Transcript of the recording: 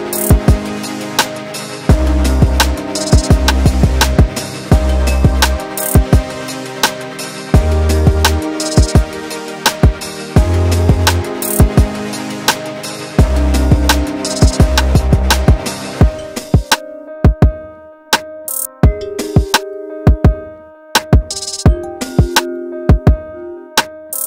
(no speech)